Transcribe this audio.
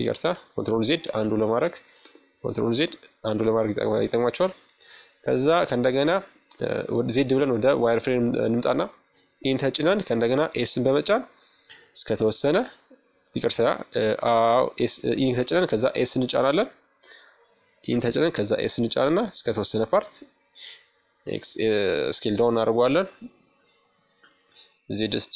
ይርሳ ኮንትሮል ዜድ አንዱ ለማድረግ ይጠቅማቸዋል ከዛ ከእንደገና ዜድ ብለን ወደ ዋየር ፍሬም እንምጣና ኢን ተጭናን ከእንደገና ኤስን በመጫን እስከ ተወሰነ ይቅርታ ኤስ ኢን ተጭናን ከዛ ኤስ እንጫናለን ኢን ተጭናን ከዛ ኤስ እንጫናና እስከ ተወሰነ ፓርት ስኬል ዳውን አድርጓለን ዜድ